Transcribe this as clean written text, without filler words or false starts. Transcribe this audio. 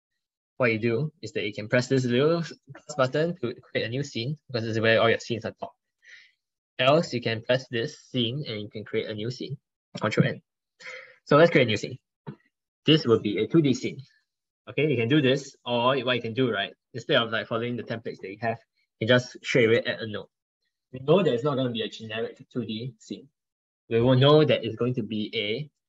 what you do is that you can press this little button to create a new scene, because this is where all your scenes are stored. Else you can press this scene and you can create a new scene. Control N. So let's create a new scene. This will be a 2D scene. Okay, you can do this, or what you can do, right, instead of like following the templates that you have, you just straight away add a node. We know that it's not going to be a generic 2D scene. We will know that it's going to be a